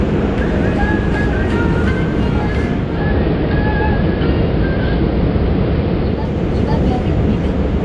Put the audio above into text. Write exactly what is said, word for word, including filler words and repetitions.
(no speech)